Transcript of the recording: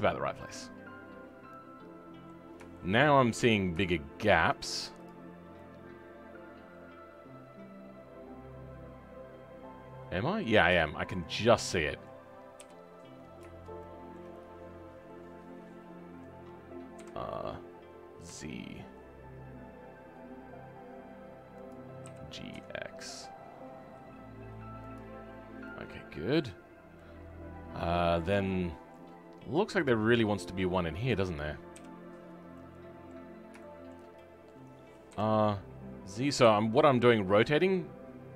About the right place. Now I'm seeing bigger gaps. Am I? Yeah, I am. I can just see it. Z. GX. Okay, good. Then... Looks like there really wants to be one in here, doesn't there? Z, so what I'm doing, rotating